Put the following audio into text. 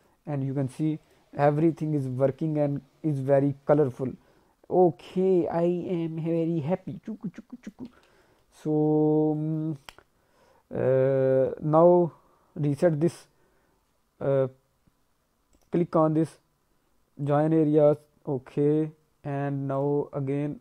and you can see everything is working and is very colorful. Okay, I am very happy. So now reset this, click on this join areas. Okay, and now again